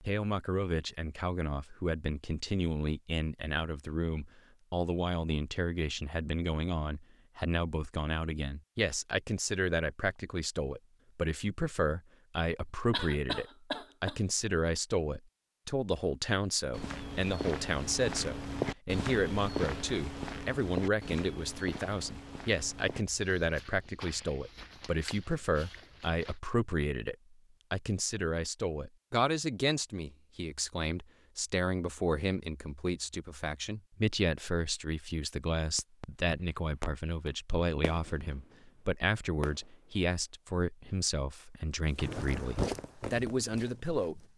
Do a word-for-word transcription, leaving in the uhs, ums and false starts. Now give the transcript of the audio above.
Pale Makarovich and Kalganov, who had been continually in and out of the room all the while the interrogation had been going on, had now both gone out again. Yes, I consider that I practically stole it. But if you prefer, I appropriated it. I consider I stole it. Told the whole town so, and the whole town said so. And here at Mokrow, too, everyone reckoned it was three thousand. Yes, I consider that I practically stole it. But if you prefer, I appropriated it. I consider I stole it. God is against me, he exclaimed, staring before him in complete stupefaction. Mitya at first refused the glass that Nikolai Parfenovitch politely offered him, but afterwards he asked for it himself and drank it greedily. That it was under the pillow,